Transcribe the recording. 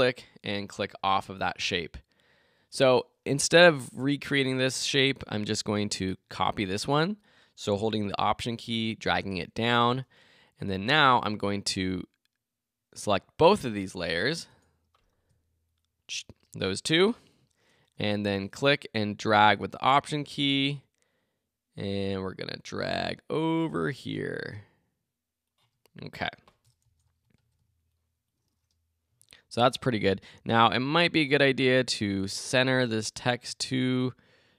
click and click off of that shape. So instead of recreating this shape, I'm just going to copy this one. So holding the Option key, dragging it down, and then now I'm going to select both of these layers, those two, and then click and drag with the Option key, and we're gonna drag over here. Okay. So that's pretty good. Now it might be a good idea to center this text to